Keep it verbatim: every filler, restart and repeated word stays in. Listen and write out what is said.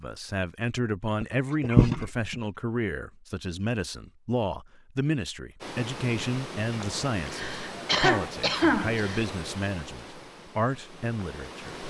of us have entered upon every known professional career, such as medicine, law, the ministry, education and the sciences, politics, higher business management, art and literature.